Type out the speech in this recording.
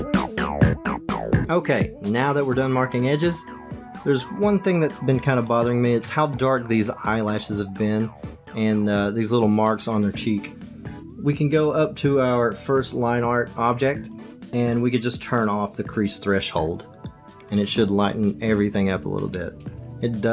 Okay, now that we're done marking edges, there's one thing that's been kind of bothering me. It's how dark these eyelashes have been and these little marks on their cheek. We can go up to our first line art object and we could just turn off the crease threshold and it should lighten everything up a little bit. It does